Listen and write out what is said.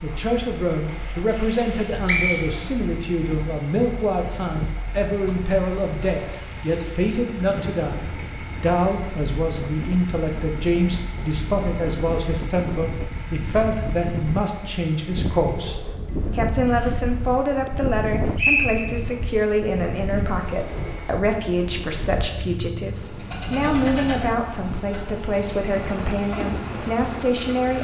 The Church of Rome, represented under the similitude of a milk-white hind ever in peril of death, yet fated not to die. Dull as was the intellect of James, despotic as was his temper, he felt that he must change his course. Captain Levison folded up the letter and placed it securely in an inner pocket, a refuge for such fugitives. Now moving about from place to place with her companion, now stationary